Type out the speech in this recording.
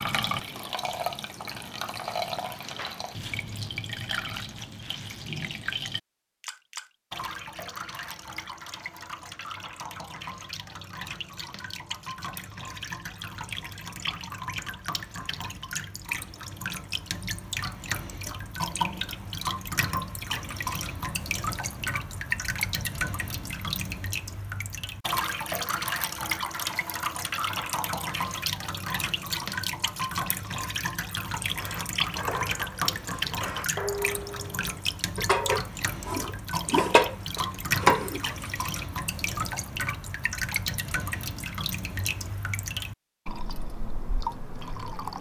(no speech)